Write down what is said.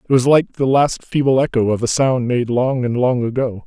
It was like the last feeble echo of a sound made long and long ago.